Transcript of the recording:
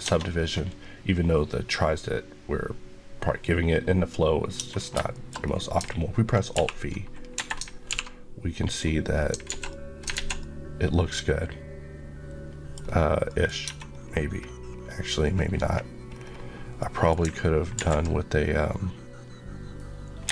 subdivision, even though the tries that we're giving it in the flow is just not the most optimal. If we press Alt-V, we can see that it looks good. Ish, maybe. Actually, maybe not. I probably could have done with a